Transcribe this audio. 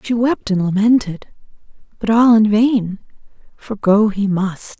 She wept and lamented, but all in vain, for go he must.